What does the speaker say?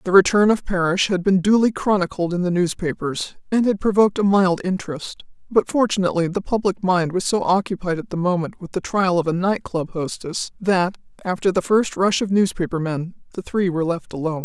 The return of Parrish had been duly chronicled in the newspapers, and had provoked a mild interest. But fortunately, the public mind was so occupied at the moment with the trial of a nightclub hostess that, after the first rush of newspaper men, the three were left alone.